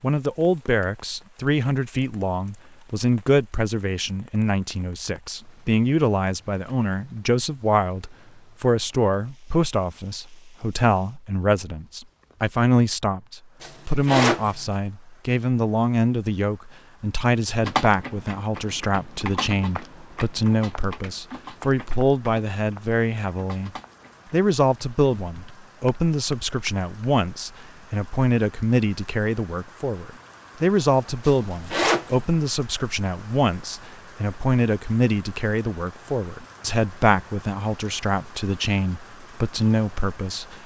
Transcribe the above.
One of the old barracks, 300 feet long, was in good preservation in 1906, being utilized by the owner, Joseph Wilde, for a store, post office, hotel, and residence. I finally stopped, put him on the offside, gave him the long end of the yoke, and tied his head back with a halter strap to the chain, but to no purpose, for he pulled by the head very heavily. They resolved to build one, opened the subscription at once, and appointed a committee to carry the work forward. His head back with a halter strap to the chain, but to no purpose,